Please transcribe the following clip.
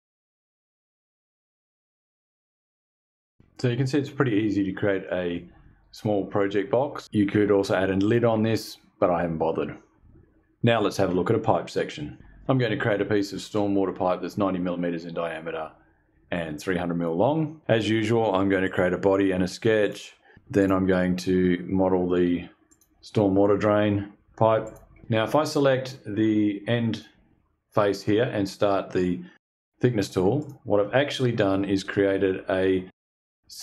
So you can see it's pretty easy to create a small project box. You could also add a lid on this, but I haven't bothered. Now let's have a look at a pipe section. I'm going to create a piece of stormwater pipe that's 90mm in diameter and 300mm long. As usual, I'm going to create a body and a sketch. Then I'm going to model the stormwater drain pipe. Now if I select the end face here and start the thickness tool, what I've actually done is created a